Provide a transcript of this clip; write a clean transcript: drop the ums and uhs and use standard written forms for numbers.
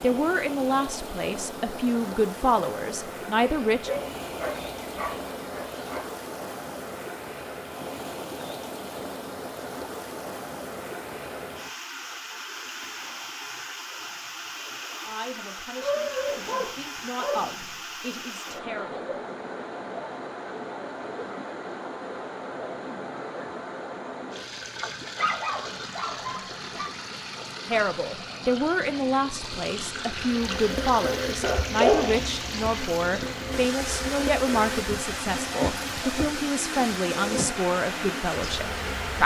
There were, in the last place, a few good followers, neither rich I have a punishment which I think not of. It is terrible. Terrible. There were, in the last place, a few good followers, neither rich nor poor, famous nor yet remarkably successful, with whom he was friendly on the score of good fellowship.